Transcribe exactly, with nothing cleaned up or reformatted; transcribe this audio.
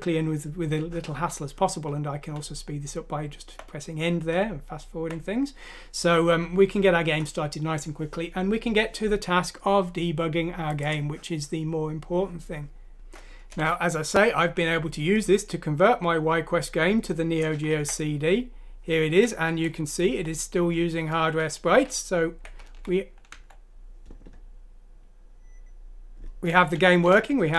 quickly and with, with as little hassle as possible. And I can also speed this up by just pressing end there and fast forwarding things. So um, we can get our game started nice and quickly, and we can get to the task of debugging our game, which is the more important thing. Now, as I say, I've been able to use this to convert my WiQuest game to the Neo Geo C D. Here it is, and you can see it is still using hardware sprites. So we we have the game working. We have